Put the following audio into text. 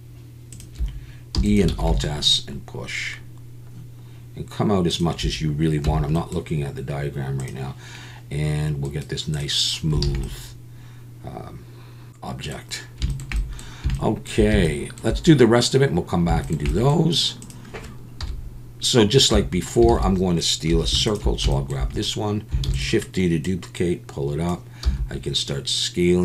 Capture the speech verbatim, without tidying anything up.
E and Alt-S and push. And come out as much as you really want. I'm not looking at the diagram right now. And we'll get this nice smooth um, object. Okay, let's do the rest of it and we'll come back and do those. So just like before, I'm going to steal a circle. So I'll grab this one, Shift D to duplicate, pull it up. I can start scaling.